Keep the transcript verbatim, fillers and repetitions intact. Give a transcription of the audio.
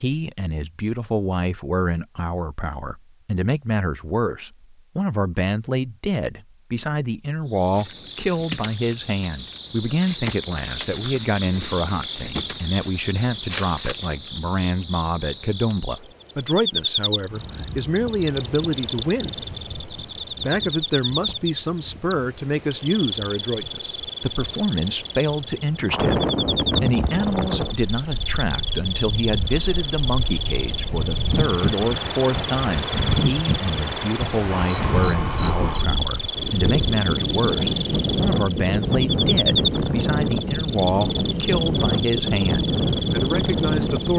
He and his beautiful wife were in our power, and to make matters worse, one of our band lay dead beside the inner wall, killed by his hand. We began to think at last that we had got in for a hot thing, and that we should have to drop it like Moran's mob at Kadumbla. Adroitness, however, is merely an ability to win. Back of it, there must be some spur to make us use our adroitness. The performance failed to interest him, and the animals did not attract until he had visited the monkey cage for the third or fourth time. He and his beautiful wife were in our power. And to make matters worse, one of our band lay dead beside the inner wall, killed by his hand. And recognized authority